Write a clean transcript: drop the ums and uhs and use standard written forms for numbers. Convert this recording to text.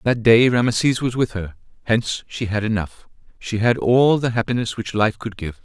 That day Rameses was with her, hence she had enough. She had all the happiness which life could give.